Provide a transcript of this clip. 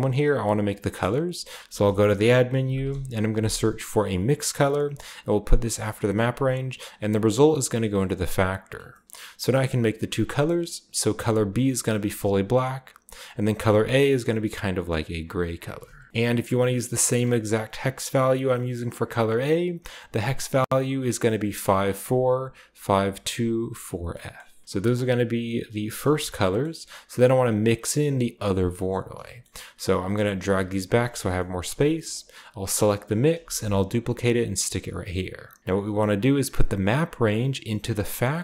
one here, I want to make the colors. So I'll go to the add menu and I'm going to search for a mix color, and we'll put this after the map range, and the result is going to go into the factor. So now I can make the two colors. So color B is going to be fully black, and then color A is going to be kind of like a gray color. And if you want to use the same exact hex value I'm using for color A, the hex value is going to be 54524F. So those are going to be the first colors. So then I want to mix in the other Voronoi. So I'm going to drag these back so I have more space. I'll select the mix and I'll duplicate it and stick it right here. Now what we want to do is put the map range into the factor